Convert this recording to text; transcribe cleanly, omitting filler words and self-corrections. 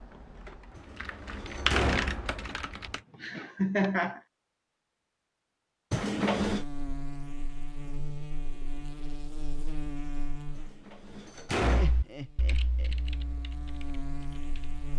(no speech)